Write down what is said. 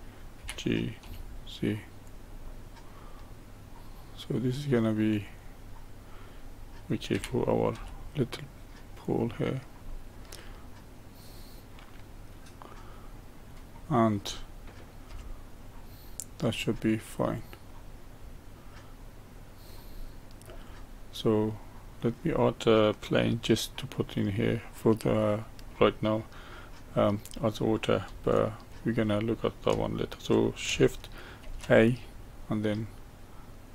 G, C. So this is gonna be okay for our little pool here. And that should be fine. So let me add a plane just to put in here for the right now as water, but we're gonna look at that one later. So Shift A and then